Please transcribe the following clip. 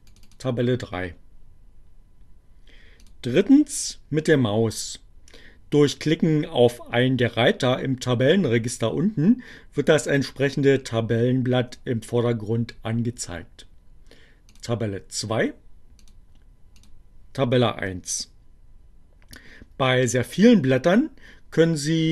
Tabelle 3. Drittens mit der Maus. Durch Klicken auf einen der Reiter im Tabellenregister unten wird das entsprechende Tabellenblatt im Vordergrund angezeigt. Tabelle 2, Tabelle 1. Bei sehr vielen Blättern können Sie